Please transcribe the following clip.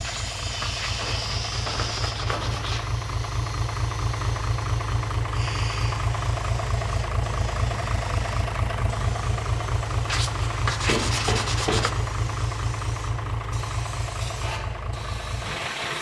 (no speech)